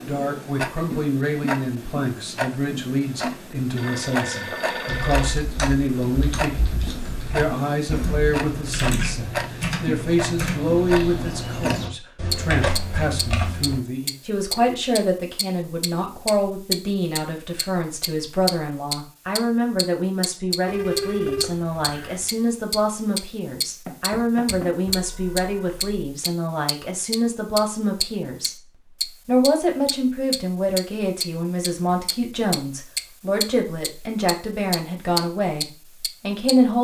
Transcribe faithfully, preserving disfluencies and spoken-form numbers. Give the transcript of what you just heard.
Dark with crumbling railing and planks, the bridge leads into Vicenza. Across it, many lonely figures, their eyes aflare with the sunset, their faces glowing with its colors, tramp passing through the... She was quite sure that the canon would not quarrel with the dean out of deference to his brother-in-law. I remember that we must be ready with leaves and the like as soon as the blossom appears. I remember that we must be ready with leaves and the like as soon as the blossom appears. Nor was it much improved in wit or gaiety when Missus Montacute Jones, Lord Giblet, and Jack De Baron had gone away, and Canon